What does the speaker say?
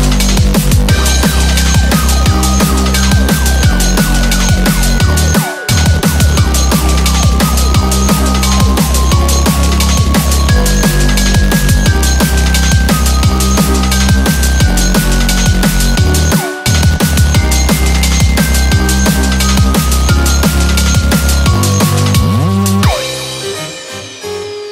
(no speech)